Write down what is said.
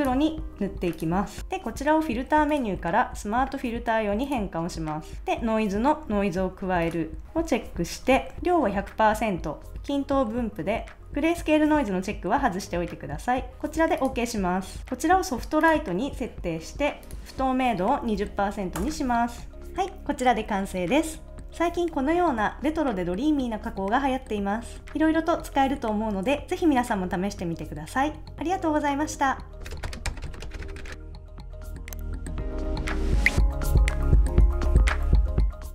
色に塗っていきます。でこちらをフィルターメニューからスマートフィルター用に変換をします。でノイズを加えるをチェックして、量は 100%、 均等分布でグレースケールノイズのチェックは外しておいてください。こちらで OK します。こちらをソフトライトに設定して不透明度を 20% にします。はい、こちらで完成です。最近このようなレトロでドリーミーな加工が流行っています。いろいろと使えると思うので、ぜひ皆さんも試してみてください。ありがとうございました。